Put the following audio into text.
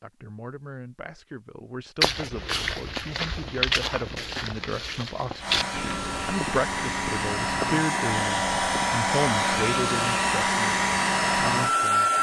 Dr. Mortimer and Baskerville were still visible about 200 yards ahead of us in the direction of Oxford, and the breakfast table was cleared early, and Holmes waited in his dressing room.